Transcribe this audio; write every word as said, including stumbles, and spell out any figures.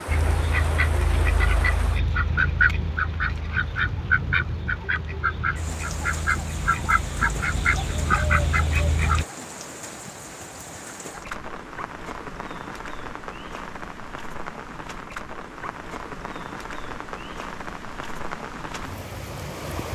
(no speech)